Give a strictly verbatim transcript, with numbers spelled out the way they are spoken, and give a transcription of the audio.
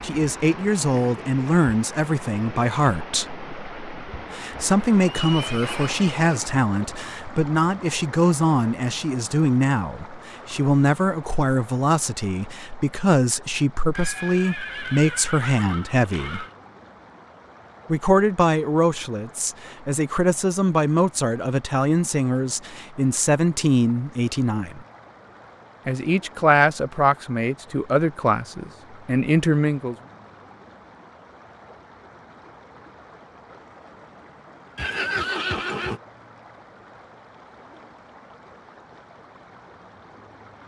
She is eight years old and learns everything by heart. Something may come of her, for she has talent, but not if she goes on as she is doing now. She will never acquire velocity because she purposefully makes her hand heavy. Recorded by Rochlitz as a criticism by Mozart of Italian singers in seventeen eighty-nine. As each class approximates to other classes and intermingles.